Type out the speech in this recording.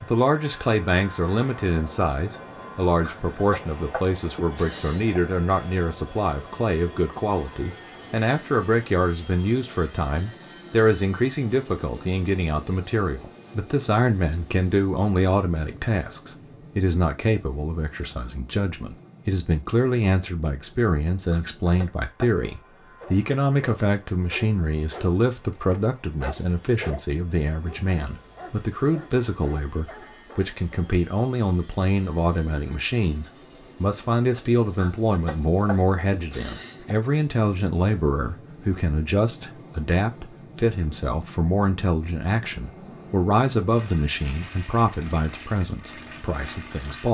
The largest clay banks are limited in size. A large proportion of the places where bricks are needed are not near a supply of clay of good quality, and after a brickyard has been used for a time, there is increasing difficulty in getting out the material. But this iron man can do only automatic tasks. It is not capable of exercising judgment. It has been clearly answered by experience and explained by theory. The economic effect of machinery is to lift the productiveness and efficiency of the average man. But the crude physical labor, which can compete only on the plane of automatic machines, must find its field of employment more and more hedged in. Every intelligent laborer who can adjust, adapt, fit himself for more intelligent action will rise above the machine and profit by its presence. Price of things bought.